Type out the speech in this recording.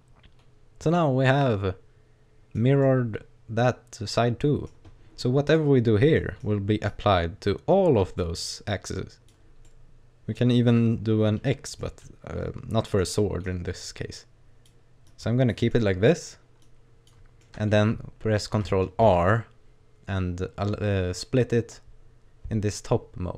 So now we have mirrored that side too. So whatever we do here will be applied to all of those axes. We can even do an X, but not for a sword in this case. So I'm gonna keep it like this, and then press Ctrl R, and I'll split it in this top mode.